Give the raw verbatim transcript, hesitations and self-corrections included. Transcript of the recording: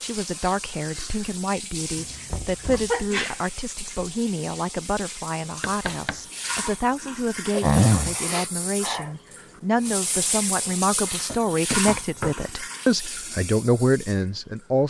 She was a dark-haired, pink-and-white beauty that flitted through artistic bohemia like a butterfly in a hothouse. Of the thousands who have gazed at it in admiration, none knows the somewhat remarkable story connected with it. I don't know where it ends, and all